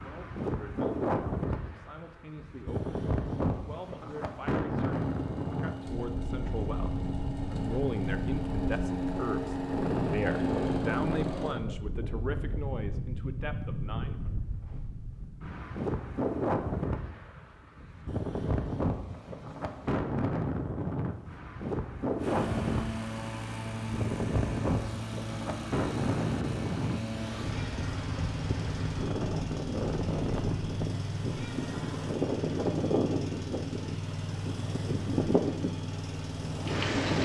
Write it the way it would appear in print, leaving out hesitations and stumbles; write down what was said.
Simultaneously open 1,200 fiery circles crept toward the central well, unrolling their incandescent curves. There, down they plunged with a terrific noise into a depth of 900.